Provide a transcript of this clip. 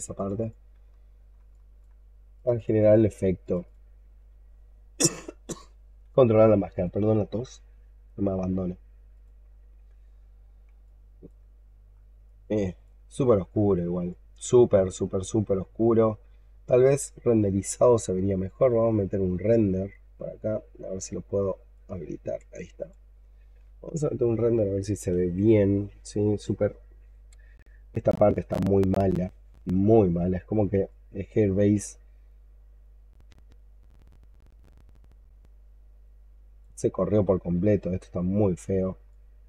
esa parte para generar el efecto. Controlar la máscara, perdón la tos, no me abandone. Súper oscuro igual, súper oscuro. Tal vez renderizado se vería mejor. Vamos a meter un render por acá, a ver si lo puedo habilitar. Ahí está. Vamos a meter un render a ver si se ve bien, ¿sí? Súper. Esta parte está muy mala, es como que el Airbase se corrió por completo. Esto está muy feo.